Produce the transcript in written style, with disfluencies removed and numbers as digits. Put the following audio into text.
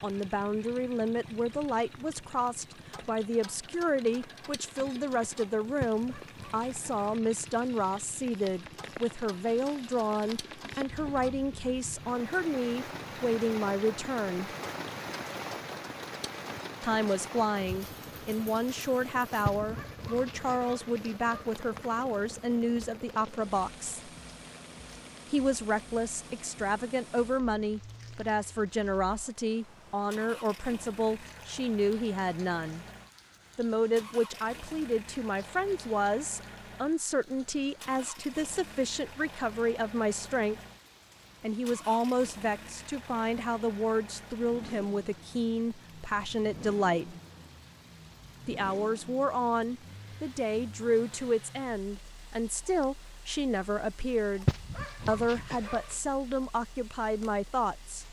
on the boundary limit where the light was crossed by the obscurity which filled the rest of the room, I saw Miss Dunross seated, with her veil drawn and her writing case on her knee, waiting my return. Time was flying. In one short half hour, Lord Charles would be back with her flowers and news of the opera box. He was reckless, extravagant over money, but as for generosity, honor, or principle, she knew he had none. The motive which I pleaded to my friends was uncertainty as to the sufficient recovery of my strength, and he was almost vexed to find how the words thrilled him with a keen, passionate delight. The hours wore on, the day drew to its end, and still she never appeared. Other had but seldom occupied my thoughts,